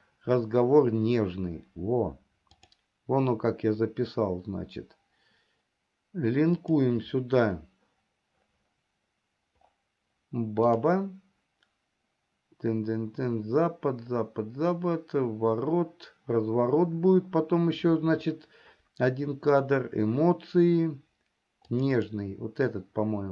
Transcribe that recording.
Разговор нежный. Вон он как я записал, значит. Линкуем сюда баба. Запад, ворот, разворот будет. Потом еще, значит, один кадр. Эмоции. Нежный. Вот этот, по-моему.